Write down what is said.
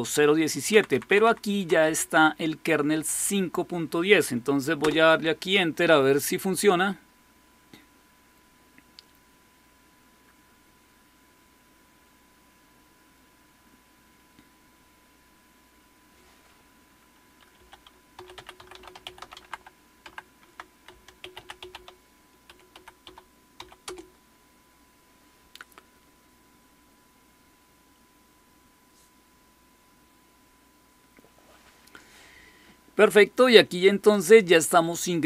0.17, pero aquí ya está el kernel 5.10, entonces voy a darle aquí enter a ver si funciona. Perfecto, y aquí entonces ya estamos ingresando